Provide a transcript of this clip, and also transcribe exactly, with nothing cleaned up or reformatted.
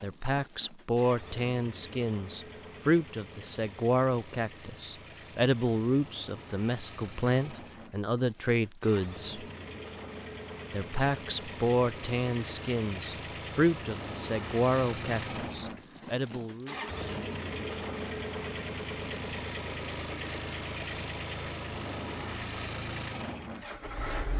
Their packs bore tanned skins, fruit of the saguaro cactus, edible roots of the mescal plant, and other trade goods. Their packs bore tanned skins, fruit of the saguaro cactus, edible roots.